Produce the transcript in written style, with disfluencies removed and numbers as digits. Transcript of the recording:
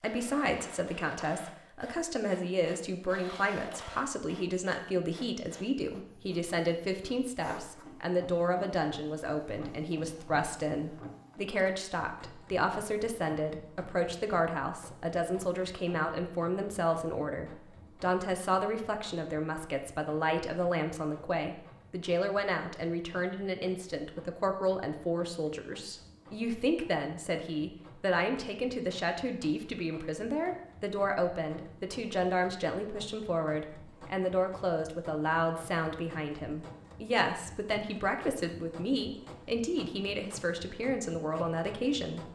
"And besides," said the Countess, "accustomed as he is to burning climates, possibly he does not feel the heat as we do." He descended 15 steps, and the door of a dungeon was opened, and he was thrust in. The carriage stopped. The officer descended, approached the guardhouse. A dozen soldiers came out and formed themselves in order. Dantès saw the reflection of their muskets by the light of the lamps on the quay. The jailer went out and returned in an instant with a corporal and 4 soldiers. "You think, then," said he, "that I am taken to the Château d'If to be imprisoned there?" The door opened. The 2 gendarmes gently pushed him forward, and the door closed with a loud sound behind him. "Yes, but then he breakfasted with me. Indeed, he made his first appearance in the world on that occasion."